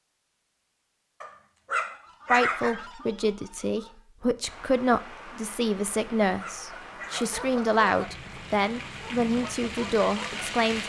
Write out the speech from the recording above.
frightful rigidity, which could not deceive a sick nurse. She screamed aloud, then, running to the door, exclaimed,